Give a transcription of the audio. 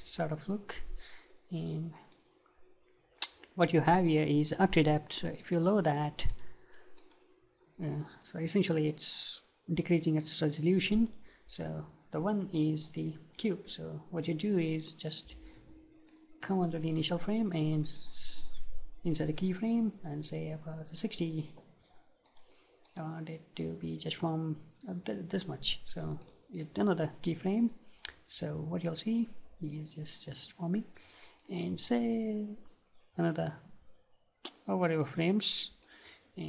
sort of look. And what you have here is octadepth. So if you lower that, so essentially it's decreasing its resolution. So the one is the cube. So what you do is just come onto the initial frame and insert a keyframe and say about the 60. I want it to be just from this much. So hit another keyframe. So what you'll see is just forming, and say another or whatever frames, and